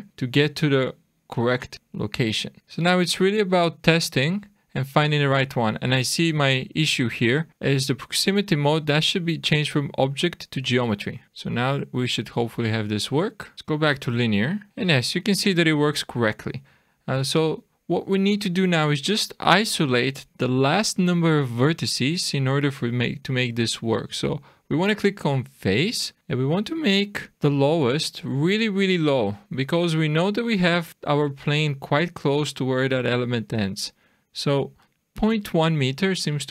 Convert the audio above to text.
to get to the correct location. So now it's really about testing and finding the right one. And I see my issue here is the proximity mode that should be changed from object to geometry. So now we should hopefully have this work. Let's go back to linear. And yes, you can see that it works correctly. So what we need to do now is just isolate the last number of vertices in order to make this work. So we want to click on face and we want to make the lowest really, really low because we know that we have our plane quite close to where that element ends. So 0.1 meter seems